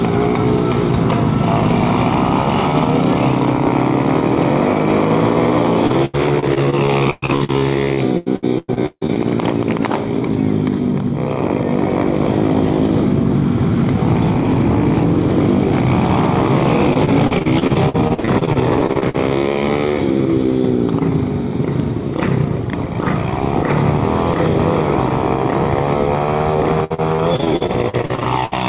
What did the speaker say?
(no speech)